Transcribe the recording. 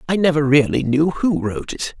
I never really knew who wrote it.